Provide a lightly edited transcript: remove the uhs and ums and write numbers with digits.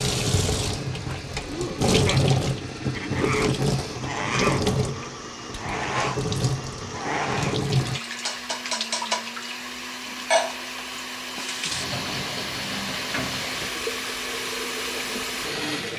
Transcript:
(no speech)